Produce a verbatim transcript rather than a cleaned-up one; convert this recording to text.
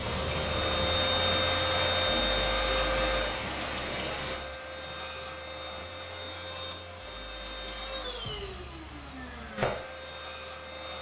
(no speech)